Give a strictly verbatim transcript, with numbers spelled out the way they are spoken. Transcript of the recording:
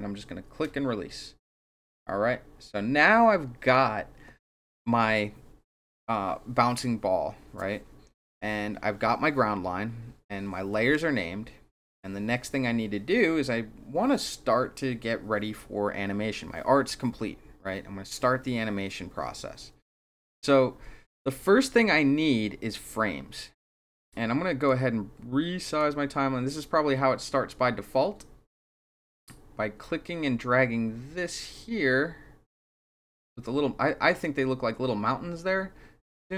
And I'm just going to click and release. All right. So now I've got my uh, bouncing ball, right? And I've got my ground line and my layers are named. And the next thing I need to do is I want to start to get ready for animation. My art's complete, right? I'm going to start the animation process. So the first thing I need is frames. And I'm going to go ahead and resize my timeline. This is probably how it starts by default. By clicking and dragging this here with a little, I, I think they look like little mountains there.